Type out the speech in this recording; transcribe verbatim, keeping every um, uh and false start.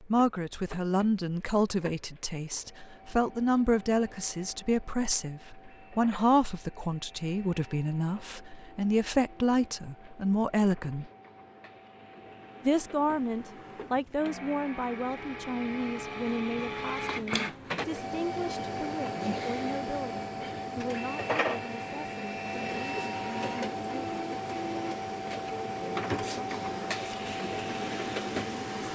Margaret, with her London cultivated taste, felt the number of delicacies to be oppressive; one half of the quantity would have been enough, and the effect lighter and more elegant. This garment, like those worn by wealthy Chinese when in native costume, distinguished the rich or the nobility, who were not under the necessity of engaging in manual labor.